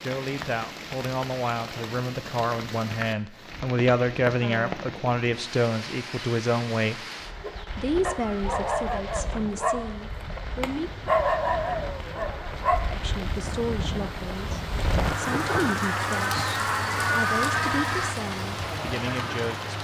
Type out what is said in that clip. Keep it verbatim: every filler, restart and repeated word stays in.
Joe leads out, holding on the while to the rim of the car with one hand, and with the other gathering up a quantity of stones equal to his own weight. These various exhibits from the sea will meet action of the storage lockers. Some to be eaten fresh, others to be preserved. Beginning of Joe's